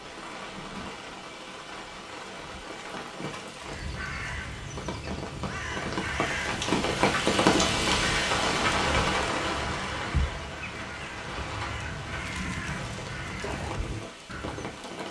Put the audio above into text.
(no speech)